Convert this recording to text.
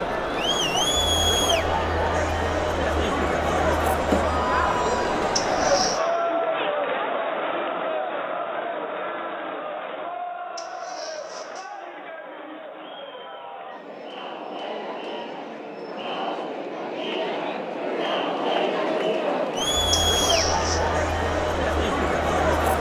(no speech)